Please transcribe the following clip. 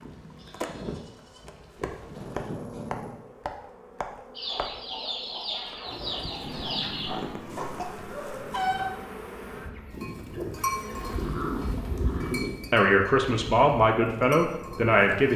Now your Christmas, Bob, my good fellow, then I have given